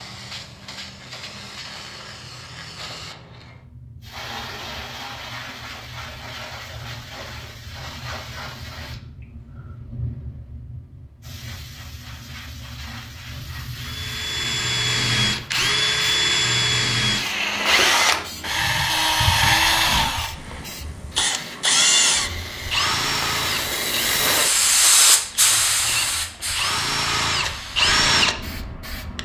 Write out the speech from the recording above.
(no speech)